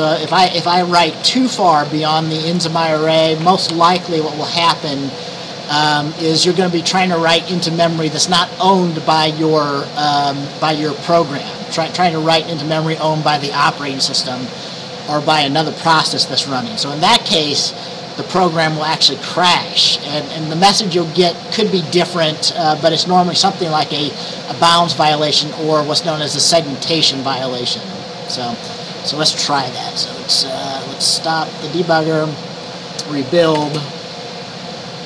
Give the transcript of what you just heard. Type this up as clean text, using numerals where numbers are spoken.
If I write too far beyond the ends of my array, most likely what will happen is you're going to be trying to write into memory that's not owned by your program. Trying to write into memory owned by the operating system or by another process that's running. So in that case, the program will actually crash, and the message you'll get could be different, but it's normally something like a bounds violation or what's known as a segmentation violation. So let's try that. So let's stop the debugger, rebuild.